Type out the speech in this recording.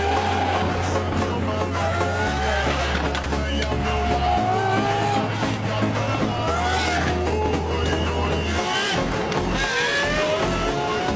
(no speech)